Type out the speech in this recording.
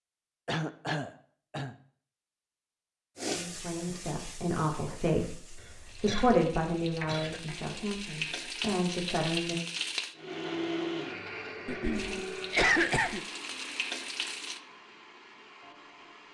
Claimed death in awful state, reported by the New Hour in Southampton, and the sudden